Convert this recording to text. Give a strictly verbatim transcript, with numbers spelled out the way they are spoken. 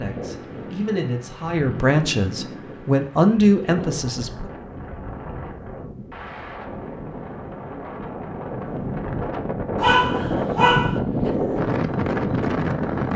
X, even in its higher branches, when undue emphasis is put